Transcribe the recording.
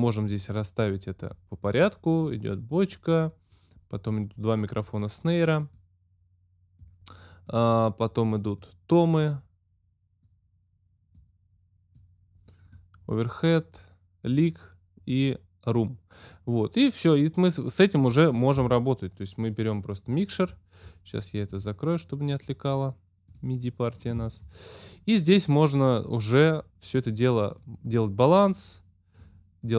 Можем здесь расставить это по порядку. Идет бочка, потом идут 2 микрофона снейра, потом идут томы, оверхед, лик и рум. Вот, и все, и мы с этим уже можем работать. То есть мы берем просто микшер. Сейчас я это закрою, чтобы не отвлекала MIDI-партия нас. И здесь можно уже все это дело делать баланс,